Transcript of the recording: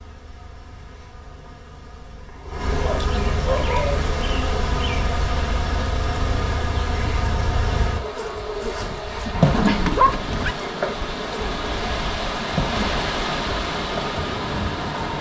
(no speech)